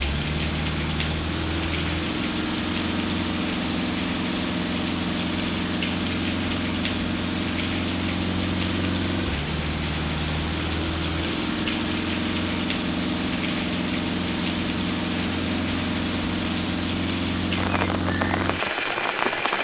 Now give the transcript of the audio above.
(no speech)